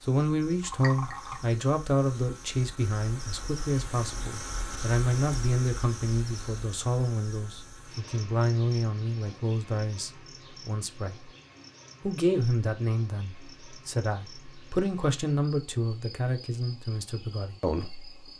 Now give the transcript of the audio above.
So when we reached home, I dropped out of the chase behind as quickly as possible, that I might not be in their company before those hollow windows, looking blindly on me like closed eyes, one sprite. "Who gave him that name then?" said I, putting question number 2 of the catechism to Mr. Pegotti.